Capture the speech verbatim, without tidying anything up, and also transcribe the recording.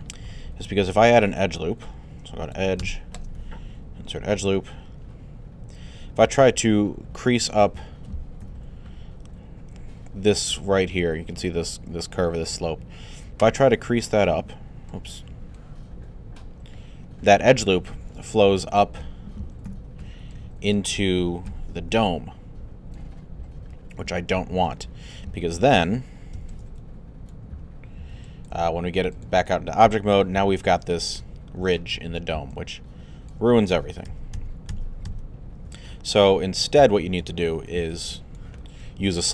is because if I add an edge loop, so I'll go to edge, insert edge loop. If I try to crease up this right here, you can see this this curve, this slope. If I try to crease that up, oops, that edge loop flows up into the dome, which I don't want, because then uh, when we get it back out into object mode, now we've got this ridge in the dome, which ruins everything. So instead what you need to do is use a